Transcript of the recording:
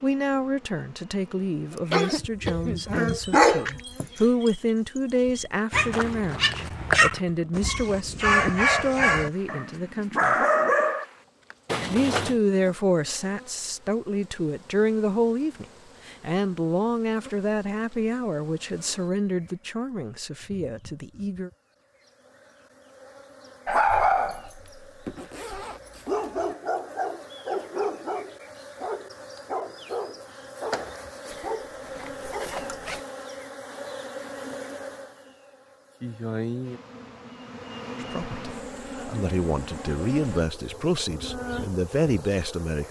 We now return to take leave of Mr. Jones and Sophia, who, within 2 days after their marriage, attended Mr. Western and Mr. Allworthy into the country. These two, therefore, sat stoutly to it during the whole evening, and long after that happy hour which had surrendered the charming Sophia to the eager. Property, and that he wanted to reinvest his proceeds in the very best American